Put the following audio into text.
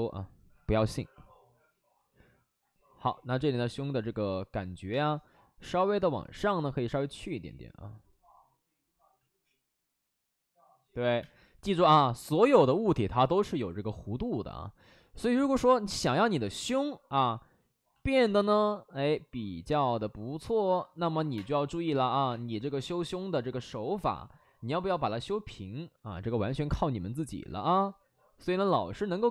啊，不要信。好，那这里呢，胸的这个感觉啊，稍微的往上呢，可以稍微去一点点啊。对，记住啊，所有的物体它都是有这个弧度的啊。所以如果说想要你的胸啊变得呢，比较的不错，那么你就要注意了啊，你这个修胸的这个手法，你要不要把它修平啊？这个完全靠你们自己了啊。所以呢，老师能够